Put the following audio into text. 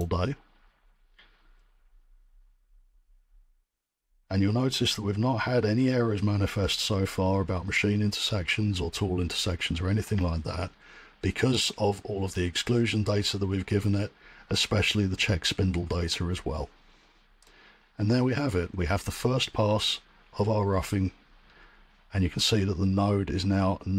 die. And you'll notice that we've not had any errors manifest so far about machine intersections or tool intersections or anything like that, because of all of the exclusion data that we've given it, especially the check spindle data as well. And there we have it. We have the first pass of our roughing, and you can see that the node is now